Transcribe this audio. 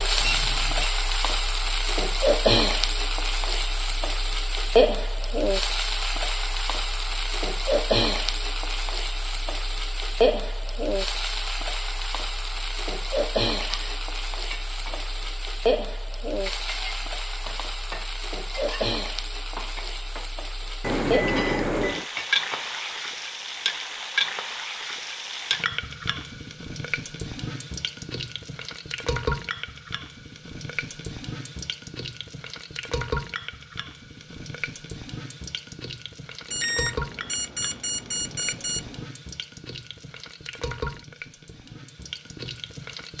(no speech)